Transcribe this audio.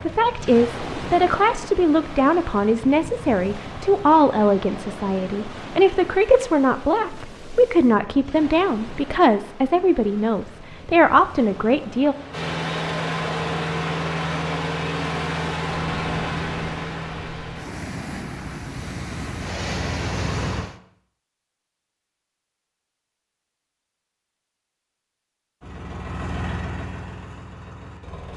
The fact is that a class to be looked down upon is necessary to all elegant society, and if the crickets were not black, we could not keep them down, because, as everybody knows, they are often a great deal